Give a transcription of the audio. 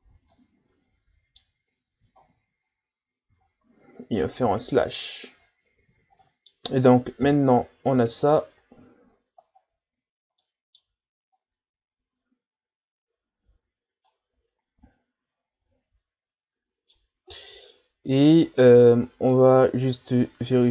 Et on fait un slash. Et donc maintenant on a ça. Et on va juste vérifier